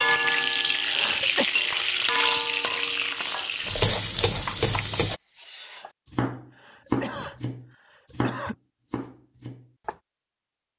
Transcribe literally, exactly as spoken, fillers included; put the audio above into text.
(no speech)